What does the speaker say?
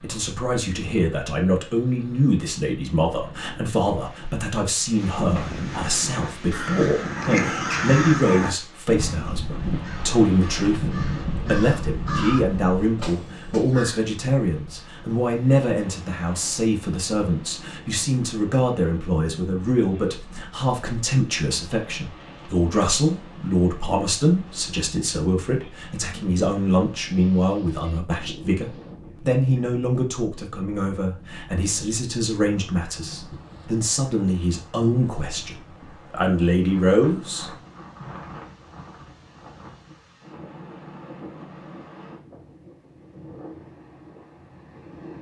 It'll surprise you to hear that I not only knew this lady's mother and father, but that I've seen her herself before. Lady Rose faced her husband, told him the truth, and left him. He and Dalrymple were almost vegetarians, and why I never entered the house save for the servants, who seemed to regard their employers with a real but half-contemptuous affection. Lord Russell, Lord Palmerston, suggested Sir Wilfrid, attacking his own lunch meanwhile with unabashed vigour. Then he no longer talked of coming over, and his solicitors arranged matters. Then suddenly his own question. And Lady Rose?